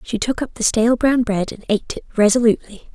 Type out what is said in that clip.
She took up the stale brown bread and ate it resolutely.